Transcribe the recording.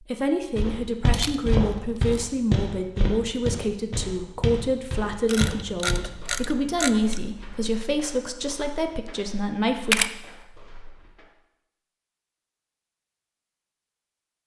If anything, her depression grew more perversely morbid the more she was catered to, courted, flattered and cajoled. It could be done easy, because your face looks just like their pictures and that knife would...